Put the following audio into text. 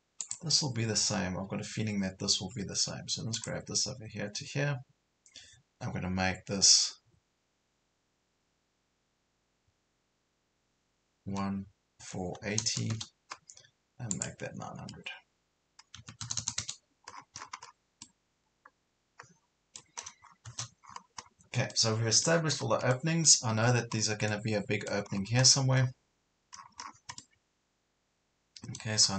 this will be the same. I've got a feeling that this will be the same. So let's grab this over here to here. I'm going to make this 1480 and make that 900. Okay, so we've established all the openings. I know that these are going to be a big opening here somewhere. Okay, so